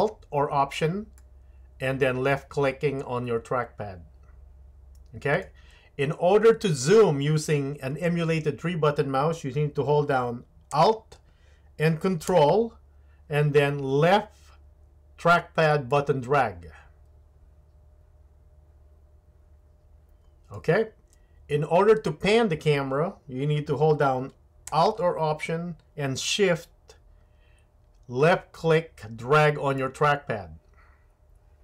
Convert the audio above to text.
Alt or Option, and then left clicking on your trackpad. Okay? In order to zoom using an emulated 3-button mouse, you need to hold down Alt and Control, and then left trackpad button drag. Okay? In order to pan the camera, you need to hold down Alt or Option and Shift, left click, drag on your trackpad.